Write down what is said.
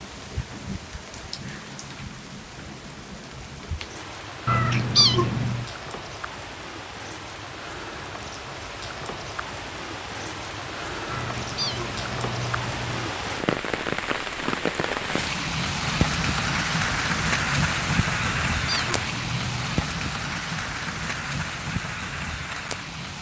(no speech)